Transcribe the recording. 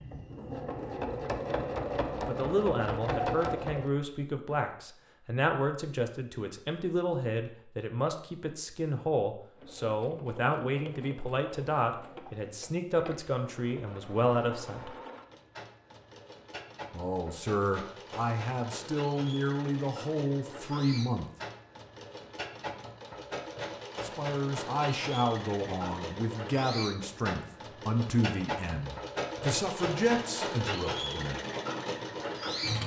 But the little animal had heard the kangaroo speak of blacks, and that word suggested to its empty little head that it must keep its skin whole, so, without waiting to be polite to Dot, it had sneaked up its gum tree and was well out of sight. "Oh, sir, I have still nearly the whole 3 months. Spires, I shall go on with gathering strength unto the end." The suffragettes interrupted the man.